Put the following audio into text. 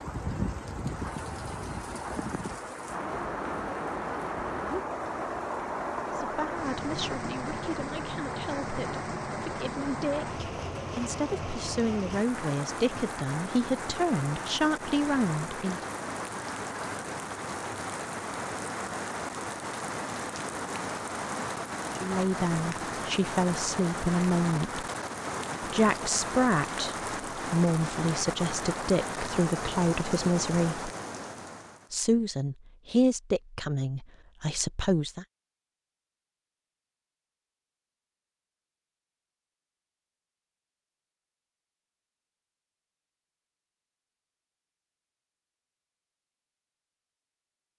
It's a bad, miserably wicked, and I can't help it. Forgive me, Dick. Instead of pursuing the roadway as Dick had done, he had turned sharply round in... She lay down. She fell asleep in a moment. Jack Sprat, mournfully suggested Dick through the cloud of his misery. Susan, here's Dick coming. I suppose that...